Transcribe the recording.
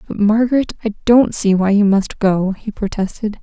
"But Margaret, I don't see why you must go," he protested.